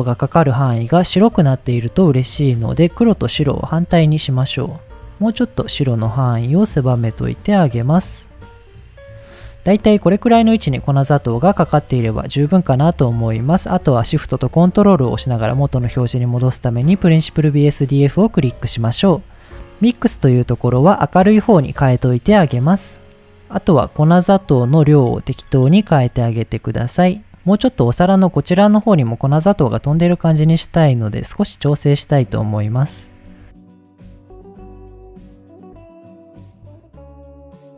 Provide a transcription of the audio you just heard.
がかかる範囲が白くなっていると嬉しいので、黒と白を反対にしましょう。もうちょっと白の範囲を狭めといてあげます。だいたいこれくらいの位置に粉砂糖がかかっていれば十分かなと思います。あとはシフトとコントロールを押しながら元の表示に戻すためにプリンシプル BSDF をクリックしましょう。ミックスというところは明るい方に変えといてあげます。あとは粉砂糖の量を適当に変えてあげてください。もうちょっとお皿のこちらの方にも粉砂糖が飛んでいる感じにしたいので少し調整したいと思います。